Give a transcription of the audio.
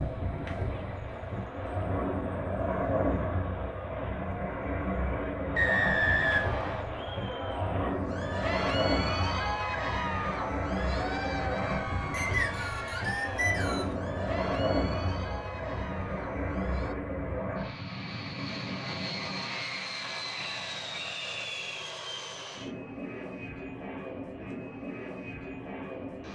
(no speech)